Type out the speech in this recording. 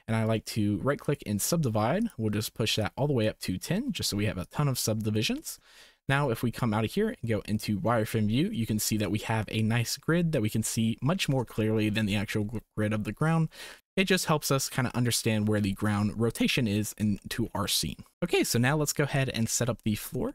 and I like to right click and subdivide. We'll just push that all the way up to 10 just so we have a ton of subdivisions. Now, if we come out of here and go into wireframe view, you can see that we have a nice grid that we can see much more clearly than the actual grid of the ground. It just helps us kind of understand where the ground rotation is into our scene. Okay, so now let's go ahead and set up the floor.